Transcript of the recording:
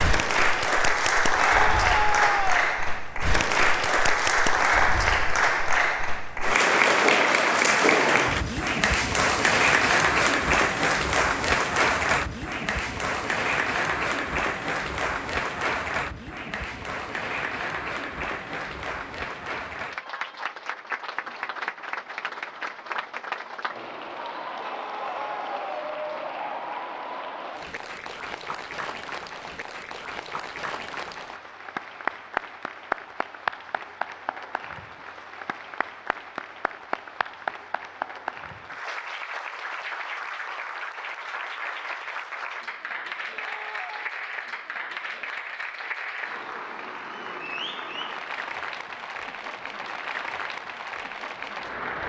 (no speech)